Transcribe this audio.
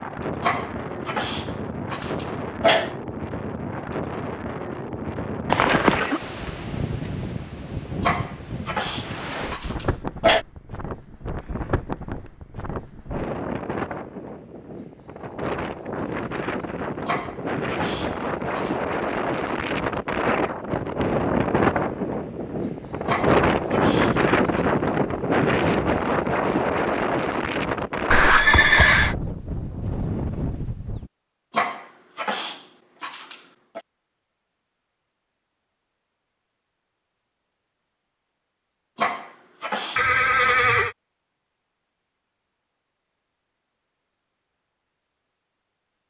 (no speech)